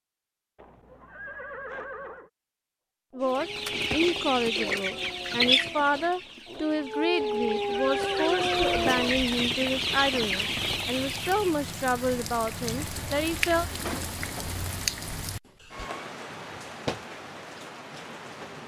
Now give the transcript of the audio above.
Was incorrigible, and his father, to his great grief, was forced to abandon him to his idleness, and was so much troubled about him that he felt